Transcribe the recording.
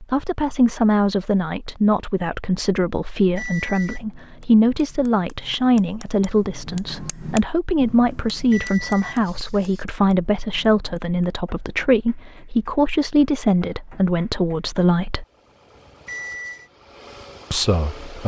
After passing some hours of the night, not without considerable fear and trembling, he noticed a light shining at a little distance, and hoping it might proceed from some house where he could find a better shelter than in the top of the tree, he cautiously descended and went towards the light. So,